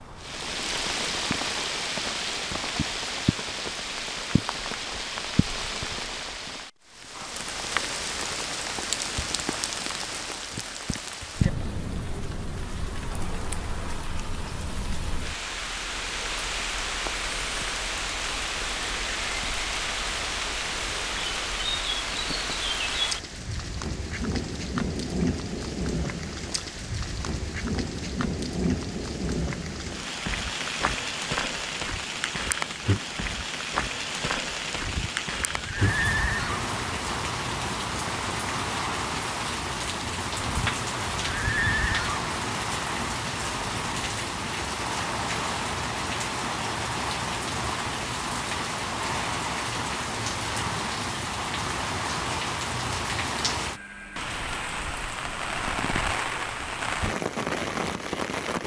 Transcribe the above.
(no speech)